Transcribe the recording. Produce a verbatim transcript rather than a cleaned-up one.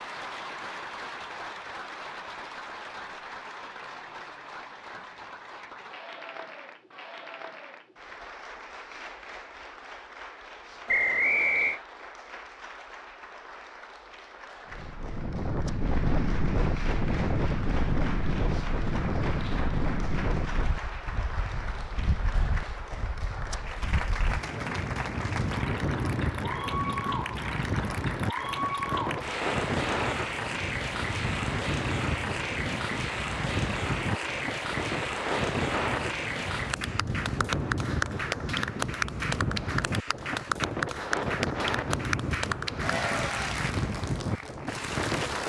(no speech)